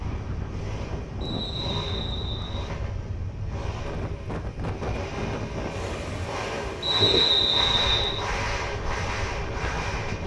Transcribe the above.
(no speech)